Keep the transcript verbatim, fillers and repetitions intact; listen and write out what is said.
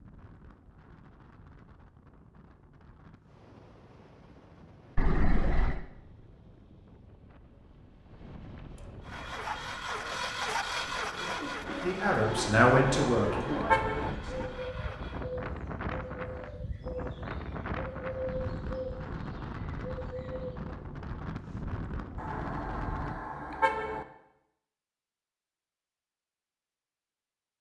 The Arabs now went to work.